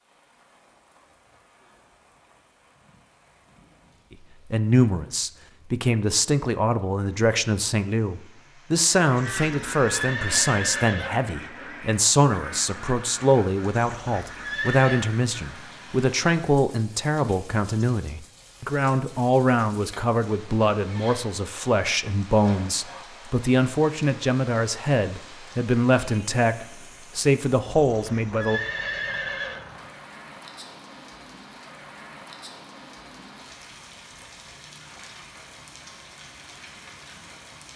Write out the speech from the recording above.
and numerous, became distinctly audible in the direction of St. Leu. This sound, faint at first, then precise, then heavy and sonorous, approached slowly, without halt, without intermission, with a tranquil and terrible continuity. The ground all round was covered with blood and morsels of flesh and bones, but the unfortunate Jemadar's head had been left intact, save for the holes made by the